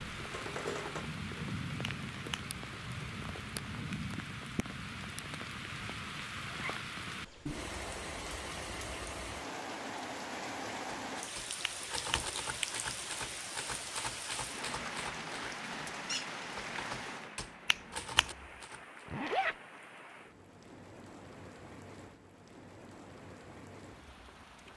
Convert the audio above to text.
(no speech)